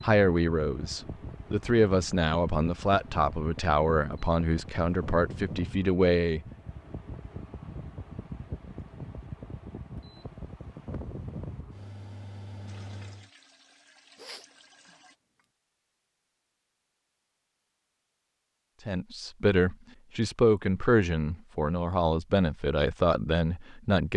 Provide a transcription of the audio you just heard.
Higher we rose, the three of us now upon the flat top of a tower upon whose counterpart 50 feet away tense, bitter. She spoke in Persian, for Norhala's benefit, I thought then, not